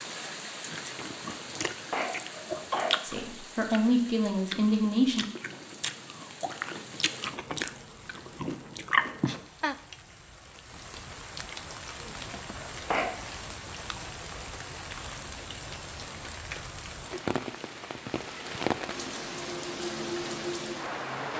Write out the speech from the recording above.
See, her only feeling was indignation.